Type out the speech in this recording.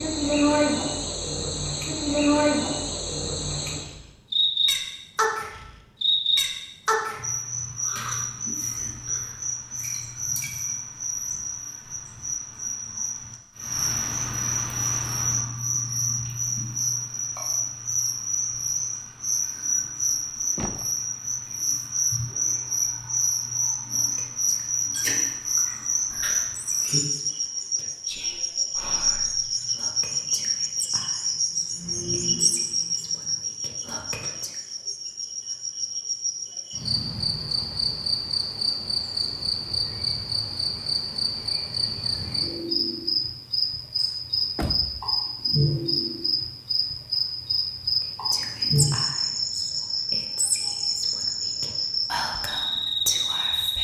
(no speech)